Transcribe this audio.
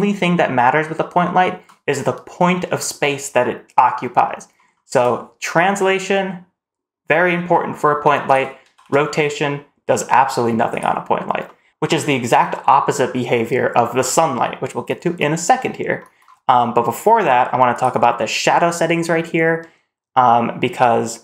only thing that matters with a point light is the point of space that it occupies. So translation, very important for a point light. Rotation does absolutely nothing on a point light, which is the exact opposite behavior of the sunlight, which we'll get to in a second here. But before that, I want to talk about the shadow settings right here, because